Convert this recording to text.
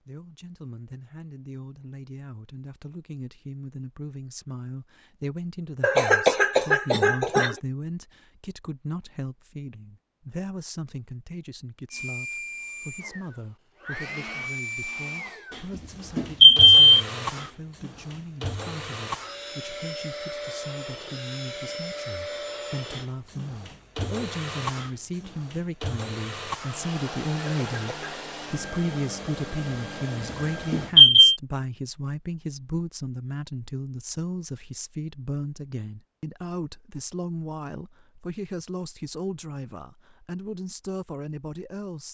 The old gentleman then handed the old lady out, and after looking at him with an approving smile, they went into the house, talking about him as they went. Kit could not help feeling there was something contagious in Kit's laugh, for his mother, who had looked grave before, first subsided into sorrow and then fell to joining in part of it, which occasioned Kit to say that he knew it was natural, then to laugh the more. The old gentleman received him very kindly, and said of the old lady, his previous good opinion of him was greatly enhanced by his wiping his boots on the mat until the soles of his feet burnt again. "Been out this long while, for he has lost his old driver, and wouldn't stir for anybody else.